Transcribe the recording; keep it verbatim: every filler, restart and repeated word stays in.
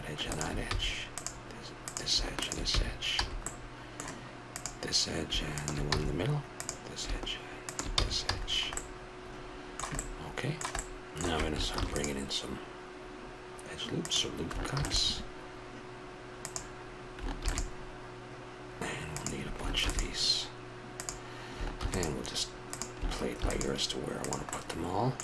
edge and that edge, this, this edge and this edge, this edge and the one in the middle, this edge and this edge. Okay, now I'm going to start bringing in some edge loops or loop cuts. And we'll need a bunch of these. And we'll just play it by ear as to where I want to put them all.